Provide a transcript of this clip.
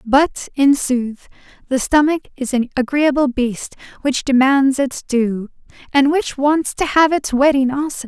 But, in sooth, the stomach is an agreeable beast which demands its due, and which wants to have its wedding also.